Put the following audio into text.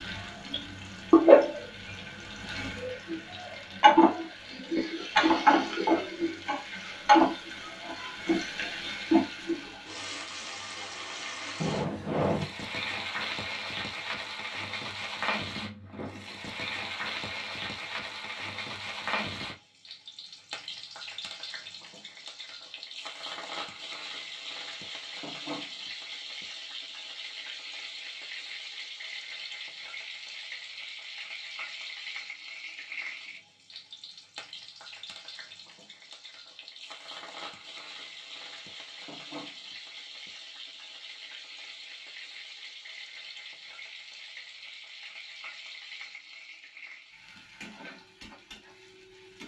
(no speech)